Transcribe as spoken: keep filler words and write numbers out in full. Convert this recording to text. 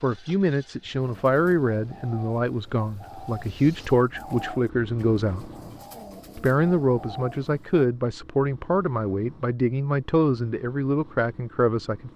For a few minutes it shone a fiery red, and then the light was gone, like a huge torch which flickers and goes out. Sparing the rope as much as I could by supporting part of my weight by digging my toes into every little crack and crevice I could